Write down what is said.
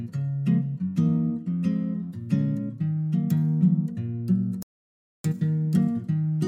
(no speech)